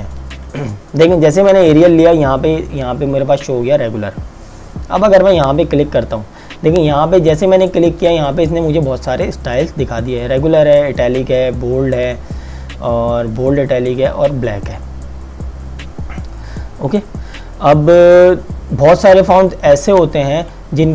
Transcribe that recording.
देखें जैसे मैंने एरियल लिया, यहाँ पे मेरे पास शो हो गया रेगुलर। अब अगर मैं यहाँ पे क्लिक करता हूँ, देखिए यहाँ पे जैसे मैंने क्लिक किया, यहाँ पे इसने मुझे बहुत सारे स्टाइल्स दिखा दिए हैं। रेगुलर है, इटैलिक है, बोल्ड है और बोल्ड इटैलिक है और ब्लैक है। ओके, अब बहुत सारे फॉन्ट ऐसे होते हैं जिन